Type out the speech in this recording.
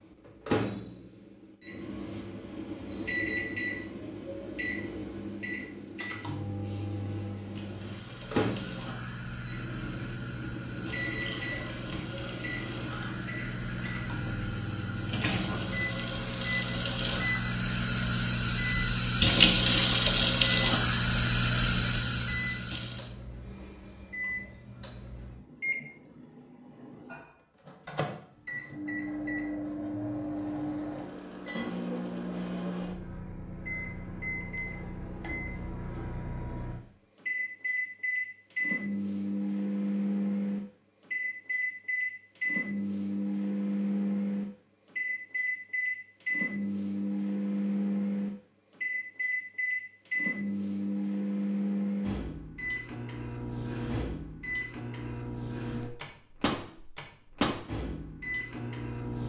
(no speech)